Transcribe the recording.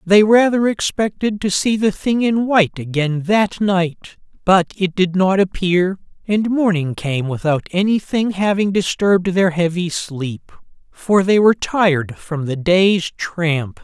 They rather expected to see the thing in white again that night, but it did not appear, and morning came without anything having disturbed their heavy sleep, for they were tired from the day's tramp.